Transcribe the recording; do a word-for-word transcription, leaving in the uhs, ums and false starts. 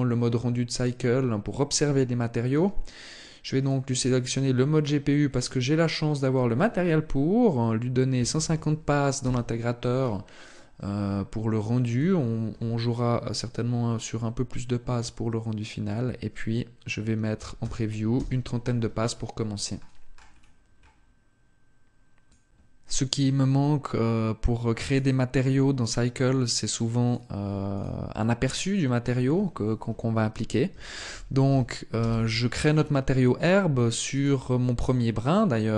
le mode rendu de cycle pour observer les matériaux. Je vais donc lui sélectionner le mode G P U parce que j'ai la chance d'avoir le matériel pour, lui donner cent cinquante passes dans l'intégrateur euh, pour le rendu. On, on jouera certainement sur un peu plus de passes pour le rendu final. Et puis je vais mettre en preview une trentaine de passes pour commencer. Ce qui me manque euh, pour créer des matériaux dans Cycle, c'est souvent euh, un aperçu du matériau que, qu'on, qu'on va appliquer. Donc, euh, je crée notre matériau herbe sur mon premier brin d'ailleurs.